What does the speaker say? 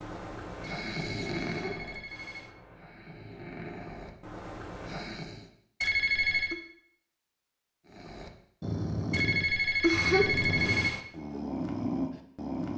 (no speech)